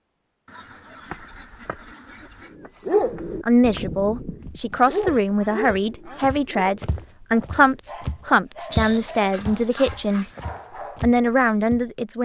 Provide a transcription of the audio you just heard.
Unmeasurable, she crossed the room with a hurried, heavy tread and clumped down the stairs into the kitchen, and then around under its window.